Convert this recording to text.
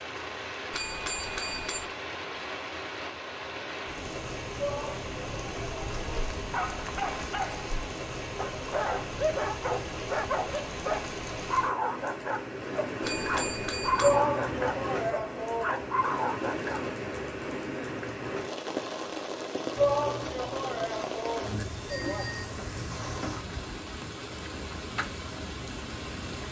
(no speech)